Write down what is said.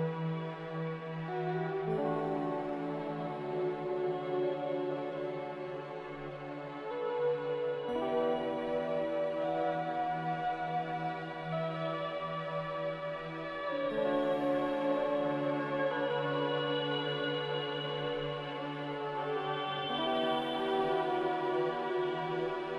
(no speech)